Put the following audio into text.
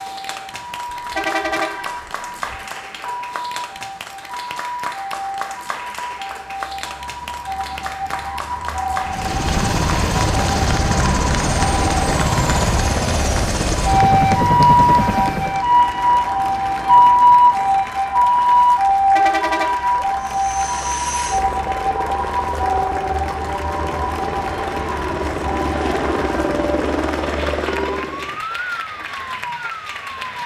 (no speech)